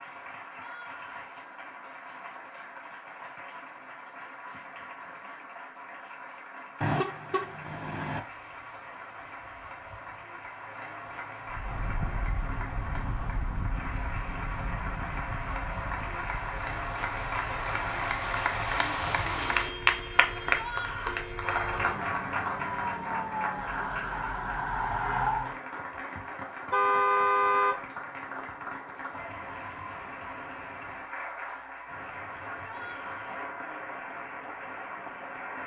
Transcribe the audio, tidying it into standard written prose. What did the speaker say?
(no speech)